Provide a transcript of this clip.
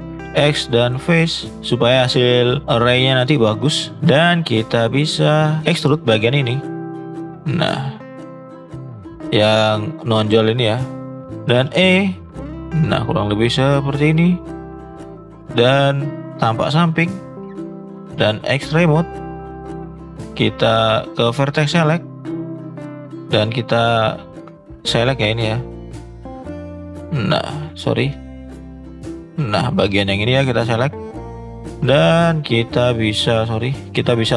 X dan face supaya hasil arraynya nanti bagus. Dan kita bisa extrude bagian ini. Nah, yang nonjol ini ya. Dan E. Nah, kurang lebih seperti ini. Dan tampak samping. Dan X-ray mode. Kita ke vertex select. Dan kita select ya ini ya. Nah, sorry. Nah, bagian yang ini ya kita select. Dan kita bisa, kita bisa